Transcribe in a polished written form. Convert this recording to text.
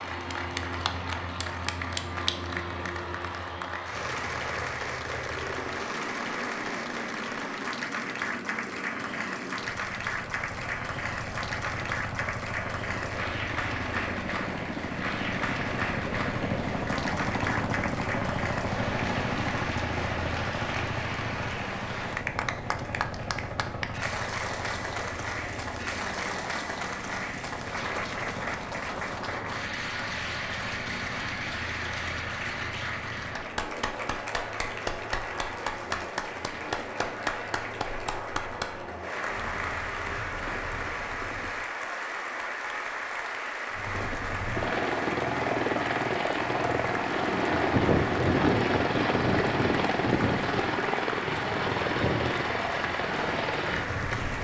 (no speech)